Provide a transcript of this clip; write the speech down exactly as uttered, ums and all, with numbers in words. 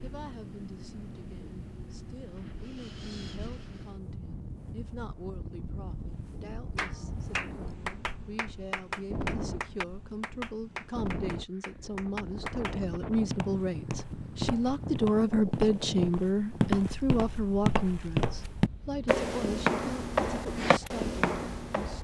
If I have been deceived again, still, we make me health and content, if not worldly profit. Doubtless, said the Colonel, we shall be able to secure comfortable accommodations at some modest hotel at reasonable rates. She locked the door of her bedchamber and threw off her walking dress. Light as it was, she felt as if it was stifling.